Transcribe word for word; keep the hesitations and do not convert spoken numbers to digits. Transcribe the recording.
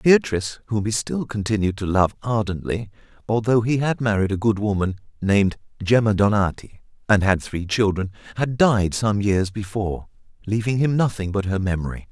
Beatrice, whom he still continued to love ardently, although he had married a good woman named Gemma Donati, and had three children, had died some years before, leaving him nothing but her memory.